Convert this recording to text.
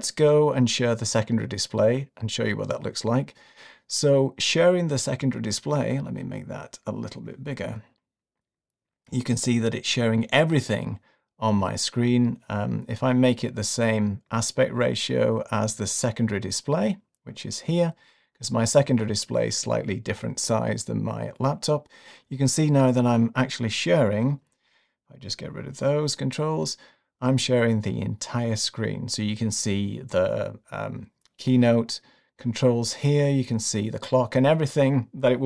Let's go and share the secondary display and show you what that looks like. So sharing the secondary display, let me make that a little bit bigger. You can see that it's sharing everything on my screen. If I make it the same aspect ratio as the secondary display, which is here, because my secondary display is slightly different size than my laptop, you can see now that I'm actually sharing, if I just get rid of those controls, I'm sharing the entire screen. So you can see the Keynote controls here, you can see the clock and everything that it will